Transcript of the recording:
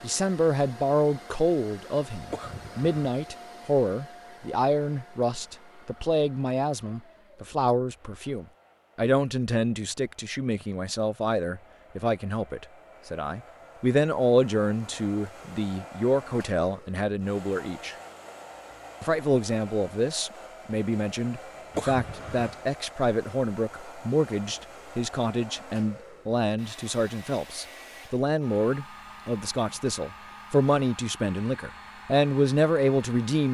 December had borrowed cold of him. Midnight, horror, the iron rust, the plague miasma, the flowers' perfume. "I don't intend to stick to shoemaking myself either, if I can help it," said I. We then all adjourned to the York Hotel and had a nobler each. A frightful example of this may be mentioned, the fact that ex-Private Hornibrook mortgaged his cottage and land to Sergeant Phelps, the landlord of the Scotch Thistle, for money to spend in liquor, and was never able to redeem